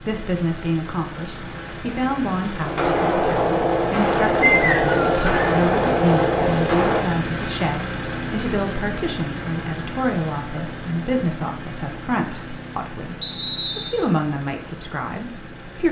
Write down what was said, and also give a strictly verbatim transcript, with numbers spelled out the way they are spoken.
This business being accomplished, he found Vaughan's house at the hotel, and instructed the gardener to take whatever was needed to move all the sides of the shed, and to build partitions for an editorial office and a business office at the front. A few among them might subscribe.